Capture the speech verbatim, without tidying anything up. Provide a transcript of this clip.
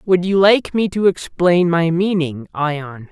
Would you like me to explain my meaning, Ion?